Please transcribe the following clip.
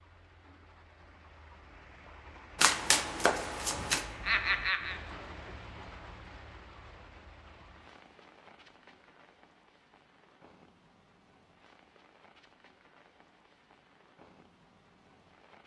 (no speech)